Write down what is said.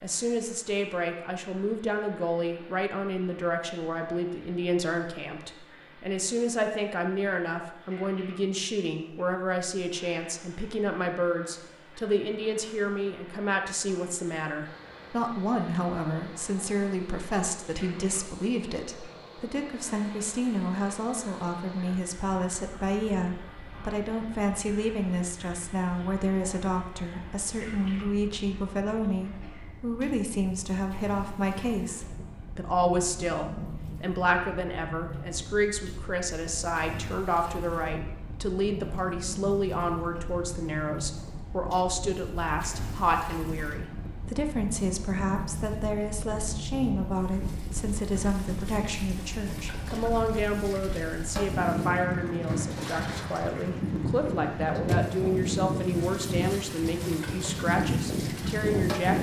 As soon as it's daybreak, I shall move down the gully right on in the direction where I believe the Indians are encamped. And as soon as I think I'm near enough, I'm going to begin shooting wherever I see a chance and picking up my birds till the Indians hear me and come out to see what's the matter." Not one, however, sincerely professed that he disbelieved it. "The Duke of San Cristino has also offered me his palace at Bahia, but I don't fancy leaving this just now, where there is a doctor, a certain Luigi Bufaloni, who really seems to have hit off my case." But all was still, and blacker than ever, as Griggs, with Chris at his side, turned off to the right to lead the party slowly onward towards the Narrows, where all stood at last, hot and weary. "The difference is, perhaps, that there is less shame about it, since it is under the protection of the church." "Come along down below there and see about a fire and a meal," said the doctor quietly. "A cliff like that without doing yourself any worse damage than making a few scratches, tearing your jacket